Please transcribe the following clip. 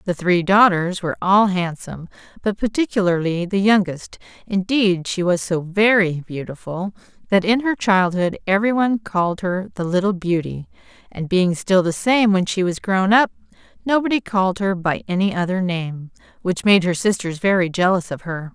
The 3 daughters were all handsome, but particularly the youngest. Indeed, she was so very beautiful that in her childhood everyone called her the Little Beauty, and being still the same when she was grown up, nobody called her by any other name, which made her sisters very jealous of her.